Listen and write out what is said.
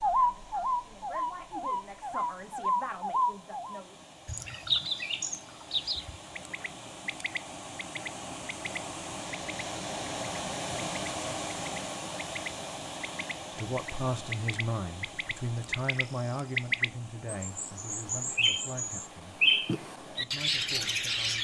Red, white, and blue next summer and see if that'll make his duck nose. What passed in his mind between the time of my argument with him today and his resumption of fly captain, it might have thought that